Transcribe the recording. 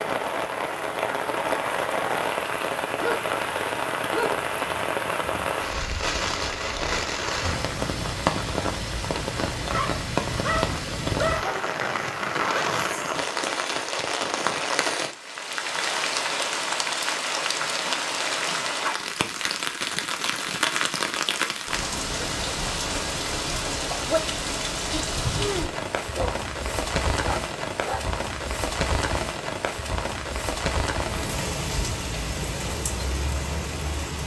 (no speech)